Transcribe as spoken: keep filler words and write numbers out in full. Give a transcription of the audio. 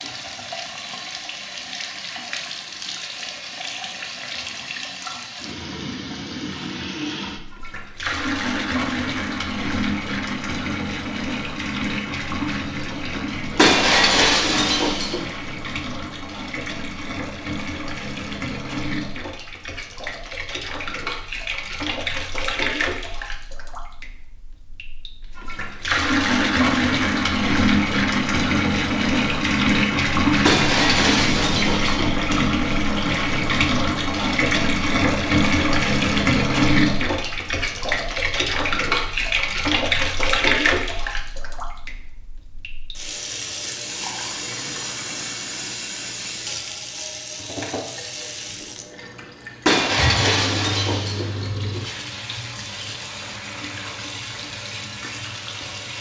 (no speech)